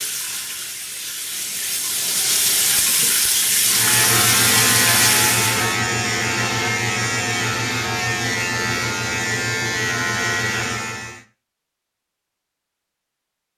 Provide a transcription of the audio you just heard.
(no speech)